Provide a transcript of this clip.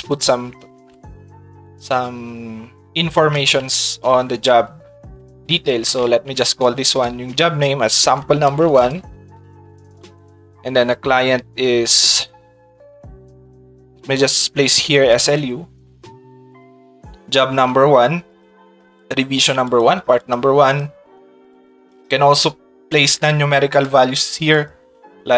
put some informations on the job details. So let me just call this one yung job name as sample number 1, and then the client is, let me just place here SLU, job number 1, revision number 1, part number 1. You can also place non-numerical values here